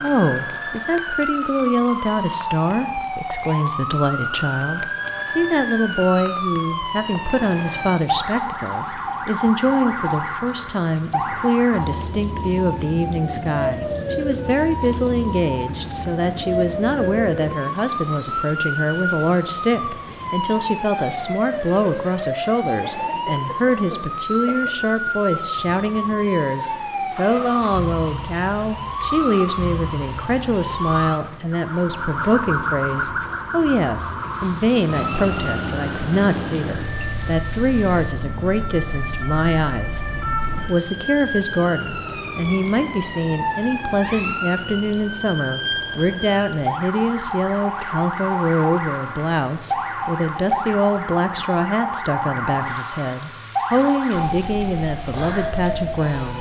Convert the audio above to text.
"Oh, is that pretty little yellow dot a star?" exclaims the delighted child. See that little boy who, having put on his father's spectacles, is enjoying for the first time a clear and distinct view of the evening sky. She was very busily engaged, so that she was not aware that her husband was approaching her with a large stick, until she felt a smart blow across her shoulders and heard his peculiar sharp voice shouting in her ears, "Go long, old cow." She leaves me with an incredulous smile and that most provoking phrase, "Oh yes." In vain I protest that I could not see her, that 3 yards is a great distance to my eyes. It was the care of his garden, and he might be seen any pleasant afternoon in summer, rigged out in a hideous yellow calico robe or blouse, with a dusty old black straw hat stuck on the back of his head, hoeing and digging in that beloved patch of ground.